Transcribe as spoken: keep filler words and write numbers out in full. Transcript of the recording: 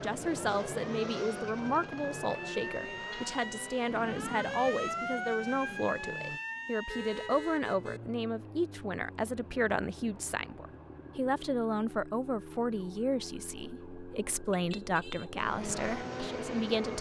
Jess herself said maybe it was the remarkable salt shaker, which had to stand on its head always because there was no floor to it. He repeated over and over the name of each winner as it appeared on the huge signboard. He left it alone for over forty years, you see, explained Doctor McAllister, and began to